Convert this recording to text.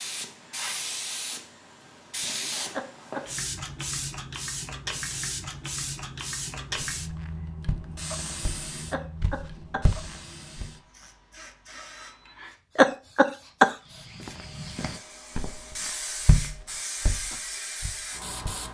(no speech)